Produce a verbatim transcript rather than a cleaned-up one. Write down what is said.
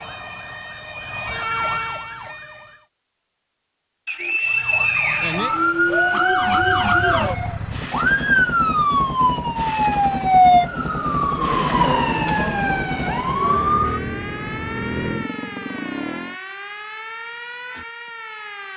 (no speech)